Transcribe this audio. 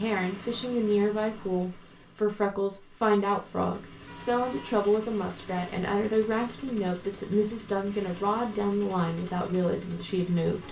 Heron, fishing the nearby pool for Freckles' find-out frog, fell into trouble with a muskrat and uttered a rasping note that sent Mrs. Duncan a rod down the line without realizing that she had moved.